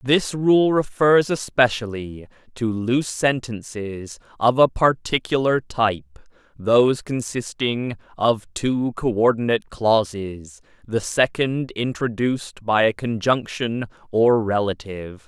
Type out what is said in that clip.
This rule refers especially to loose sentences of a particular type, those consisting of two coordinate clauses, the second introduced by a conjunction or relative.